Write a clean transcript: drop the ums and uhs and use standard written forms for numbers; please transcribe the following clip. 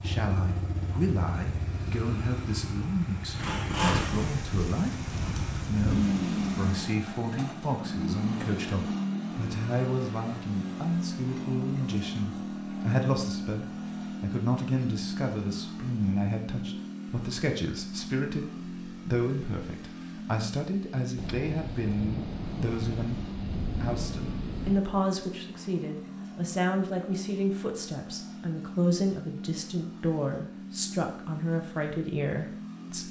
Shall I, will I, go and help this lynx that's brought to life? No, for I see 40 foxes on the coach top. But I was like an unskillful magician. I had lost the spell. I could not again discover the spring I had touched. But the sketches, spirited though imperfect, I studied as if they had been those of an Alston. In the pause which succeeded, a sound like receding footsteps and the closing of a distant door struck on her affrighted ear.